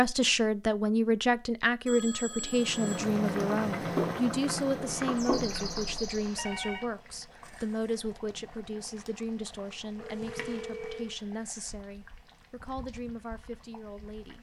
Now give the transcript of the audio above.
Rest assured that when you reject an accurate interpretation of a dream of your own, you do so with the same motives with which the dream censor works, the motives with which it produces the dream distortion and makes the interpretation necessary. Recall the dream of our 50-year-old lady.